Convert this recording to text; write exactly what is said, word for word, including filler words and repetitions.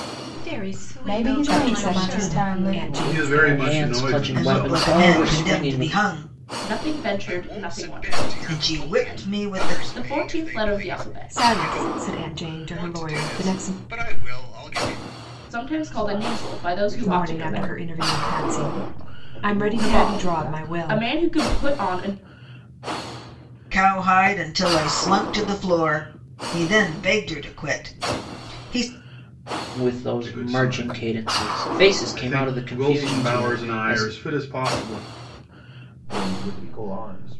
Very sweet. Maybe he's anxious about his time living. He is very much annoyed. Condemned to be hung. Nothing ventured, nothing wondered. And she whipped me with the... The fourteenth letter of the alphabet. Silence, said Aunt Jane to her lawyer. The next... But I will, I'll give you. Sometimes called a nasal by those who opt to go after her interview with Patsy. I'm ready to have you draw my will. A man who could put on a... cowhide until I slunk to the floor. He then begged her to quit. He's... With those marching cadences, faces came out of the confusion. Wilson, Bowers, and I are as fit as possible. Go on.